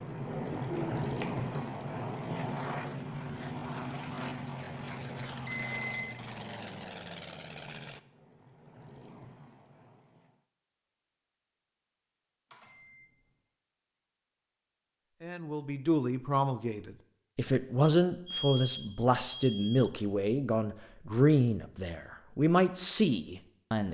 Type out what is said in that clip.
And will be duly promulgated. If it wasn't for this blasted Milky Way gone green up there, we might see